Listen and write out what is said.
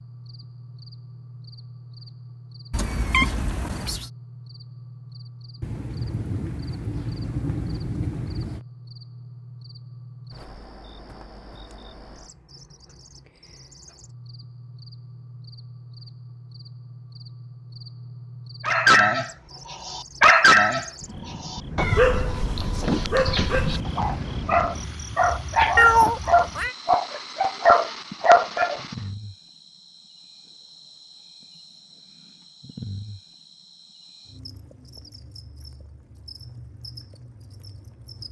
(no speech)